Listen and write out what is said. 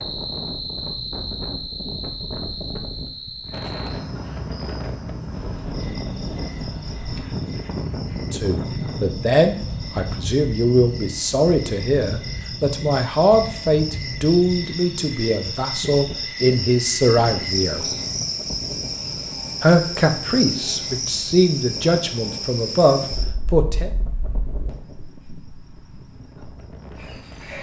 too. But then, I presume you will be sorry to hear that my hard fate doomed me to be a vassal in his seraglio. Her caprice, which seemed a judgment from above, portended